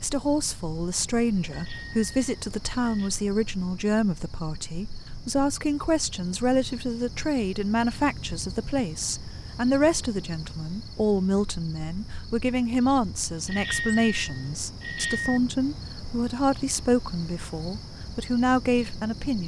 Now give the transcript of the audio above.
Mr. Horsfall, the stranger, whose visit to the town was the original germ of the party, was asking questions relative to the trade and manufactures of the place, and the rest of the gentlemen, all Milton men, were giving him answers and explanations. Mr. Thornton, who had hardly spoken before, but who now gave an opinion